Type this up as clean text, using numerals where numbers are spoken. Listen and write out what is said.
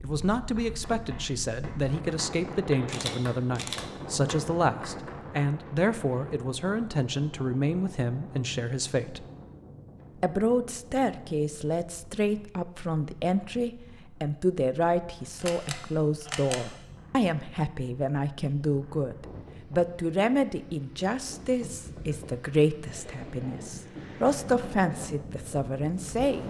It was not to be expected, she said, that he could escape the dangers of another night, such as the last, and therefore it was her intention to remain with him and share his fate. A broad staircase led straight up from the entry, and to the right he saw a closed door. I am happy when I can do good, but to remedy injustice is the greatest happiness. Rostov fancied the sovereign saying,